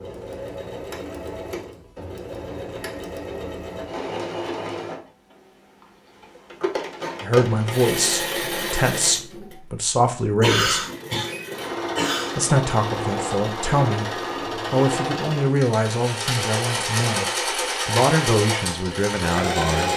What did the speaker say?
I heard my voice, tense, but softly raised. Let's not talk of them, Philip. Tell me. Oh, if you could only realize all the things I want to know. The modern Boeotians were driven out of our